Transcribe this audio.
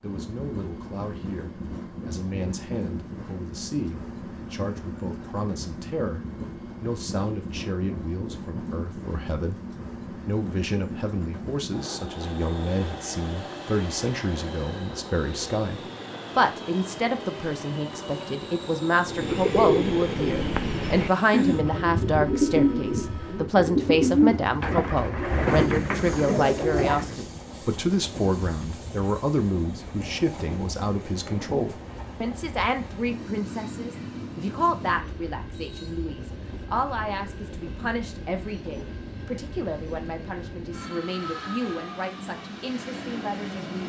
There was no little cloud here, as a man's hand over the sea, charged with both promise and terror, no sound of chariot wheels from earth or heaven, no vision of heavenly horses such as a young man had seen 30 centuries ago in this very sky. But instead of the person he expected, it was Master Corbeau who appeared, and behind him in the half-dark staircase, the pleasant face of Madame Corbeau, rendered trivial by curiosity. But to this foreground, there were other moods whose shifting was out of his control. Princes and 3 princesses? If you call that relaxation, Louise, all I ask is to be punished every day, particularly when my punishment is to remain with you and write such interesting letters as we